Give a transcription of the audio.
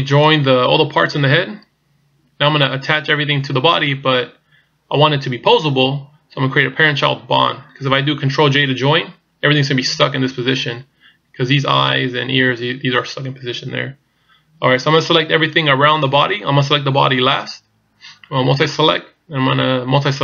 join all the parts in the head. Now I'm going to attach everything to the body, but I want it to be posable, so I'm going to create a parent-child bond. Because if I do Control-J to join, everything's going to be stuck in this position. Because these eyes and ears, these are stuck in position there. Alright, so I'm going to select everything around the body. I'm going to select the body last. Multi-select, and I'm going to multi-select